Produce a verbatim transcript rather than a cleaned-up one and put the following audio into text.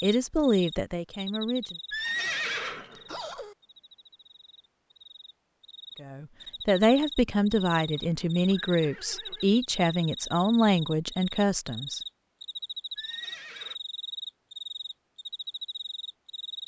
It is believed that they came originally that they have become divided into many groups, each having its own language and customs.